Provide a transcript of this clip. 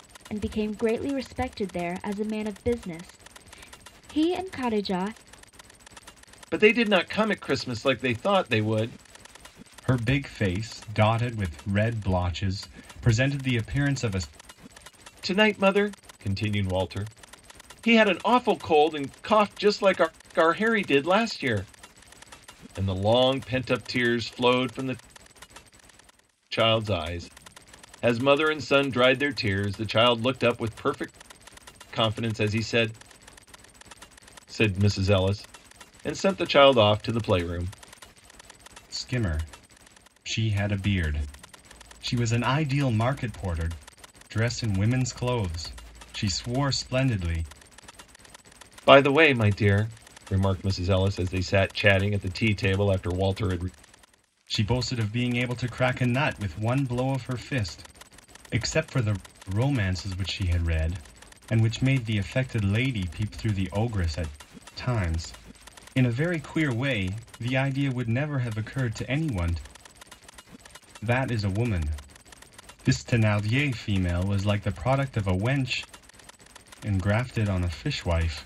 and became greatly respected there as a man of business. He and Khadijah... But they did not come at Christmas like they thought they would. Her big face, dotted with red blotches, presented the appearance of a... Tonight, Mother, continued Walter, he had an awful cold and coughed just like our Harry did last year. And the long pent-up tears flowed from the child's eyes. As mother and son dried their tears, the child looked up with perfect confidence as he said Mrs. Ellis, and sent the child off to the playroom. Skimmer. She had a beard. She was an ideal market porter, dressed in women's clothes. She swore splendidly. By the way, my dear, remarked Mrs. Ellis as they sat chatting at the tea table after Walter had... She boasted of being able to crack a nut with one blow of her fist. Except for the romances which she had read, and which made the affected lady peep through the ogress at times. In a very queer way, the idea would never have occurred to anyone. That is a woman. This Thénardier female was like the product of a wench engrafted on a fishwife.